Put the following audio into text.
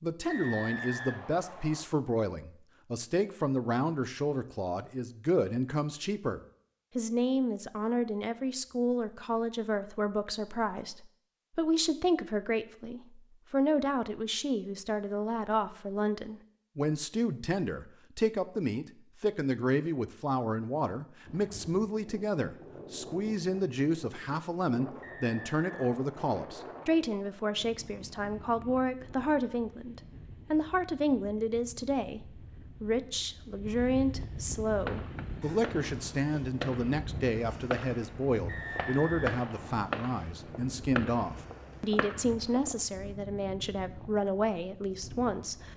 The tenderloin is the best piece for broiling. A steak from the round or shoulder claw is good and comes cheaper. His name is honored in every school or college of earth where books are prized. But we should think of her gratefully, for no doubt it was she who started the lad off for London. When stewed tender, take up the meat, thicken the gravy with flour and water, mix smoothly together, squeeze in the juice of half a lemon, then turn it over the collops. Drayton before Shakespeare's time called Warwick the heart of England, and the heart of England it is today. Rich, luxuriant, slow. The liquor should stand until the next day after the head is boiled, in order to have the fat rise and skimmed off. Indeed, it seems necessary that a man should have run away at least once,